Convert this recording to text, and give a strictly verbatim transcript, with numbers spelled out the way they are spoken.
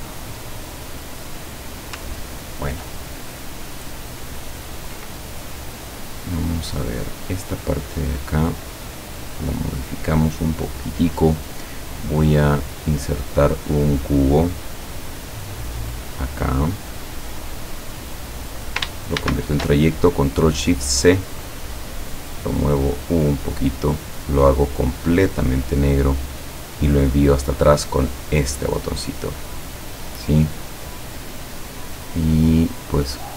Bueno, vamos a ver esta parte de acá, la modificamos un poquitico. Voy a insertar un cubo acá, lo convierto en trayecto, control shift C, lo muevo un poquito, lo hago completamente negro y lo envío hasta atrás con este botoncito, ¿sí? Y pues